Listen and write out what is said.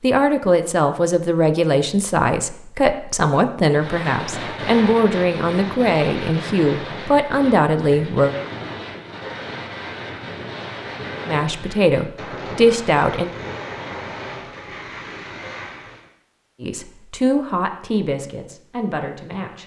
The article itself was of the regulation size, cut somewhat thinner perhaps, and bordering on the gray in hue, but undoubtedly mashed potato, dished out in 2 hot tea biscuits, and butter to match.